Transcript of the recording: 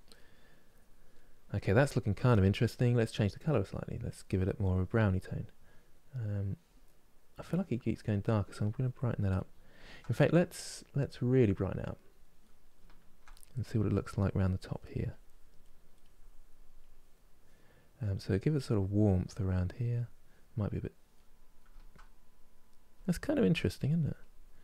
Okay, that's looking kind of interesting. Let's change the colour slightly. Let's give it more of a browny tone. I feel like it keeps going darker, so I'm going to brighten that up. In fact, let's really brighten it up and see what it looks like around the top here. So give it sort of warmth around here. Might be a bit... That's kind of interesting, isn't it?